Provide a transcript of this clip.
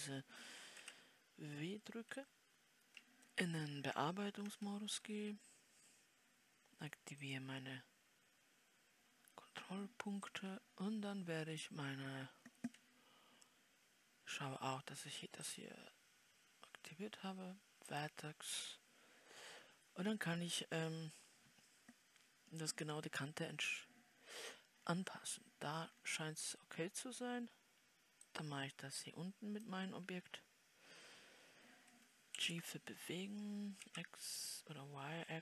W drücke, in den Bearbeitungsmodus gehe, aktiviere meine Kontrollpunkte und dann werde ich schaue auch, dass ich das hier aktiviert habe, Vertex, und dann kann ich das genau die Kante anpassen. Da scheint es okay zu sein. Dann mache ich das hier unten mit meinem Objekt. G für bewegen, X oder Y